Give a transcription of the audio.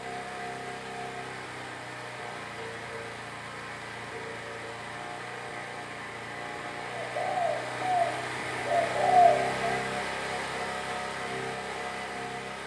(no speech)